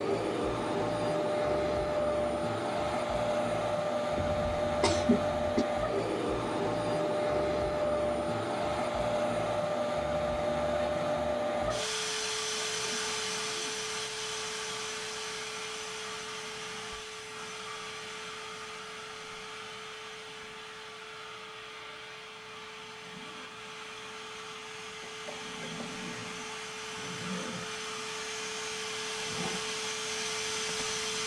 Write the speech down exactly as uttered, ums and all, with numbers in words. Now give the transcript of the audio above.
(no speech)